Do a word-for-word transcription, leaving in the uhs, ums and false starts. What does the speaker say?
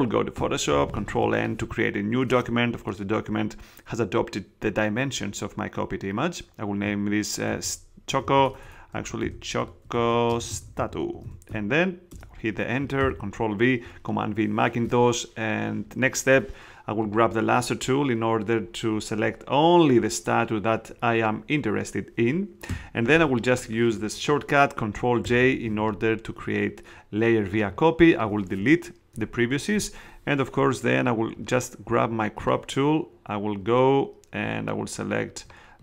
We'll go to Photoshop, Control N to create a new document. Of course, the document has adopted the dimensions of my copied image. I will name this uh, Choco, actually Choco Statue. And then hit the Enter, Control V, Command V in Macintosh. And next step, I will grab the lasso tool in order to select only the statue that I am interested in. And then I will just use the shortcut Control J in order to create layer via copy. I will delete the previews. And of course, then I will just grab my crop tool. I will go and I will select